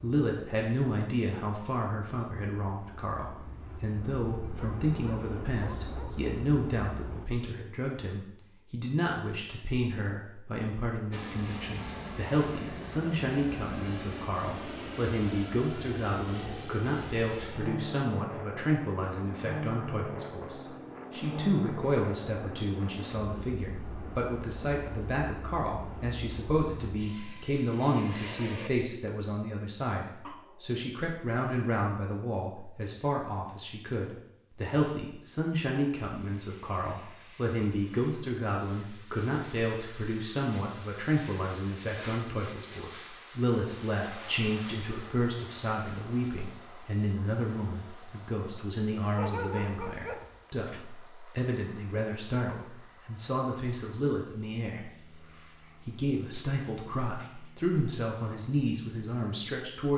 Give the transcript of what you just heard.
Lilith had no idea how far her father had wronged Carl, and though, from thinking over the past, he had no doubt that the painter had drugged him, he did not wish to pain her by imparting this conviction. The healthy, sunshiny countenance of Carl, let him be ghost or goblin, could not fail to produce somewhat of a tranquilizing effect on Teufelsbürst. She too recoiled a step or two when she saw the figure, but with the sight of the back of Carl, as she supposed it to be, came the longing to see the face that was on the other side. So she crept round and round by the wall, as far off as she could. The healthy, sunshiny countenance of Carl, let him be ghost or goblin, could not fail to produce somewhat of a tranquilizing effect on Teufelsbürst. Lilith's laugh changed into a burst of sobbing and weeping, and in another moment the ghost was in the arms of the vampire. Duck, evidently rather startled, and saw the face of Lilith in the air. He gave a stifled cry, threw himself on his knees with his arms stretched toward